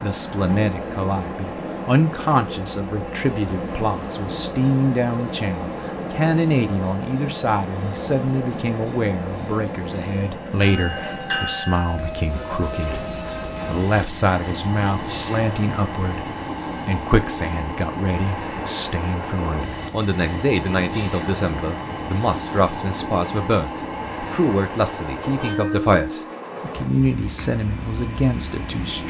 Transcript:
The splenetic Calliope, unconscious of retributive plots, was steaming down the channel, cannonading on either side when he suddenly became aware of breakers ahead. Later, his smile became crooked, the left side of his mouth slanting upward, and quicksand got ready to stain from under. On the next day, the 19th of December, the mast rafts and spars were burnt. The crew worked lustily, keeping up the fires. The community sentiment was against the two